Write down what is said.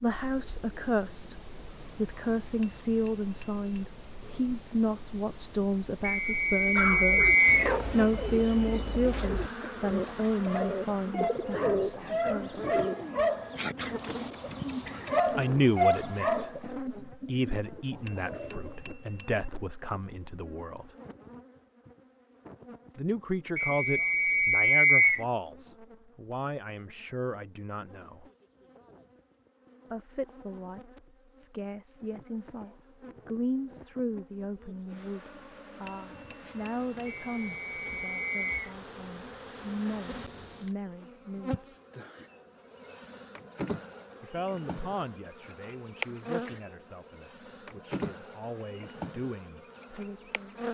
The house accursed, with cursing sealed and signed, heeds not what storms about it burn and burst, no fear more fearful than its own may find the house accursed. I knew what it meant. Eve had eaten that fruit, and death was come into the world. The new creature calls it Niagara Falls. Why, I am sure I do not know. A fitful light, scarce yet in sight, gleams through the opening wood. Ah, now they come to their hillside home, merry, merry mood. She fell in the pond yesterday when she was looking at herself in it, which she is always doing.